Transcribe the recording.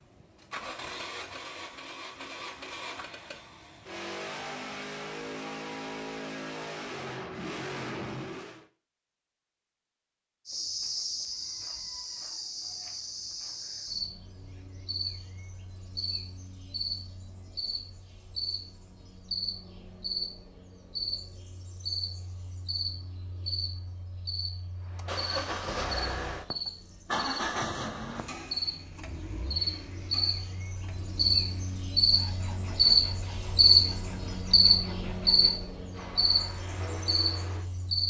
(no speech)